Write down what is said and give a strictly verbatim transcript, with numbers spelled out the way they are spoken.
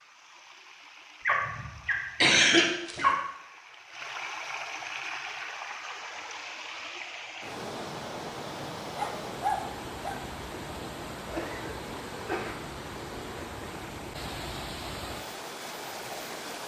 (no speech)